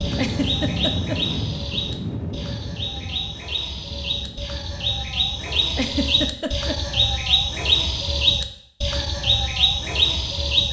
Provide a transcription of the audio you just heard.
(no speech)